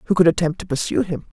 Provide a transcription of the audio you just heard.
who could attempt to pursue him.